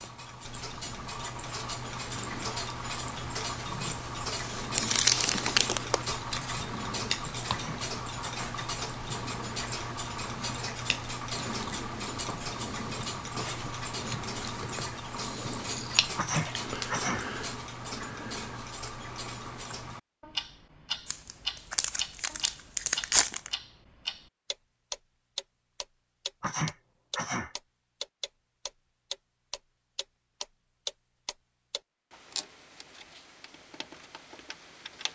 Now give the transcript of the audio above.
(no speech)